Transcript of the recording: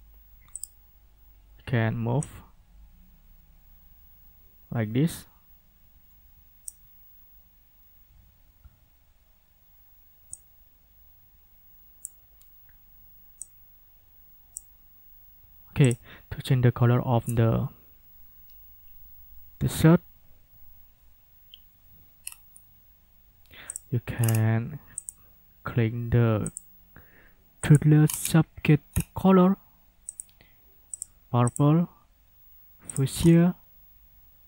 can move like this. Okay, to change the color of the shirt, you can click the color subject color, purple, fuchsia,